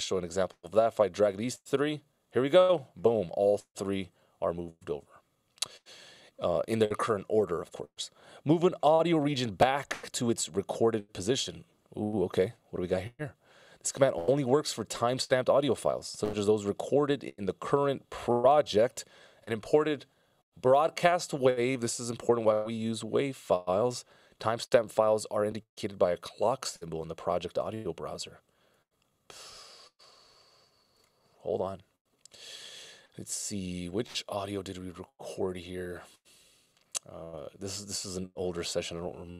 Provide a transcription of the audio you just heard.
show an example of that. If I drag these three, here we go. Boom, all three are moved over. In their current order, of course. Move an audio region back to its recorded position. Ooh, okay. What do we got here? This command only works for time-stamped audio files, such as those recorded in the current project and imported broadcast wave. This is important why we use wave files. Timestamp files are indicated by a clock symbol in the project audio browser. Hold on. Let's see, which audio did we record here? This is an older session. I don't